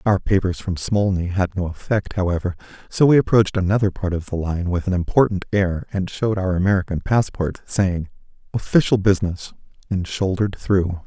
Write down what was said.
Our papers from Smolny had no effect, however, so we approached another part of the line with an important air and showed our American passports, saying, "Official business," and shouldered through.